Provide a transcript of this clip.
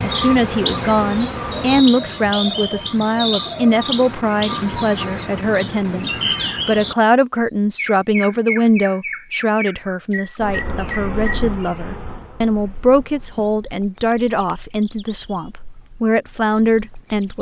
As soon as he was gone, Anne looked round with a smile of ineffable pride and pleasure at her attendants, but a cloud of curtains dropping over the window shrouded her from the sight of her wretched lover. The animal broke its hold and darted off into the swamp, where it floundered and